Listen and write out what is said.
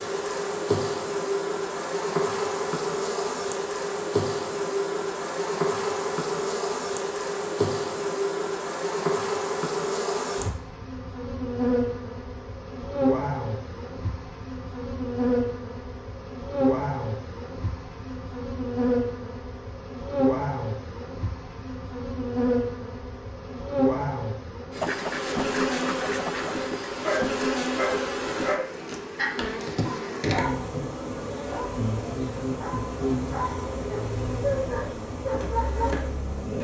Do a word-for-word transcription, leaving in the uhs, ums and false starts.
(no speech)